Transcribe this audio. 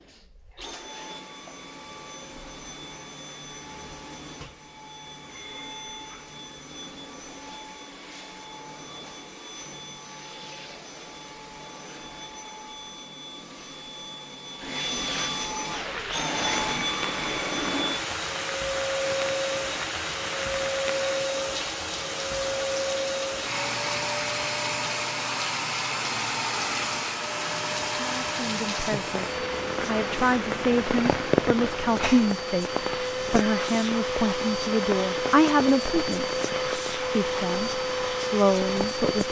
I have tried to save him for Miss Calhoun's sake, but her hand was pointing to the door. "I have an appointment," she said, slowly but with